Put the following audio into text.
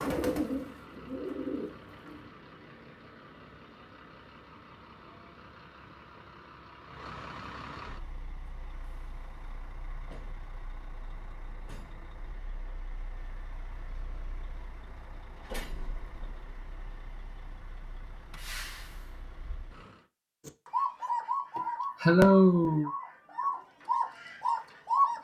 Hello.